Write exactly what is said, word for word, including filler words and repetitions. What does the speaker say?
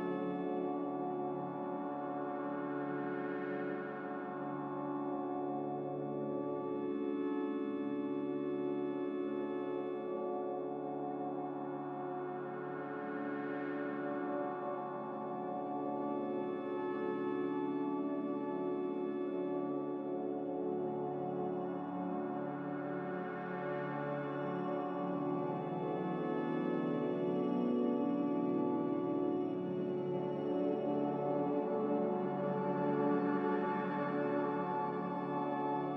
(no speech)